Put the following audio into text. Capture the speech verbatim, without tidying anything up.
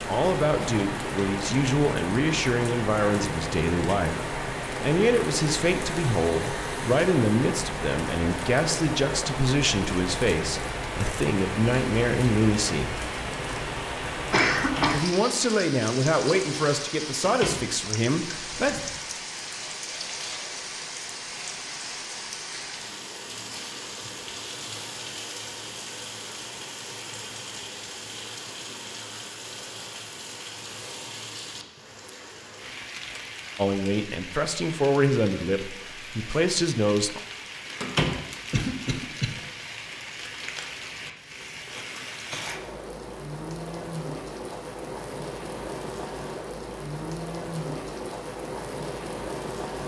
all about Duke in its usual and reassuring environs of his daily life. And yet it was his fate to behold, right in the midst of them and in ghastly juxtaposition to his face, a thing of nightmare and lunacy. If he wants to lay down without waiting for us to get the sawdust fixed for him, that's... Falling and thrusting forward his underlip, he placed his nose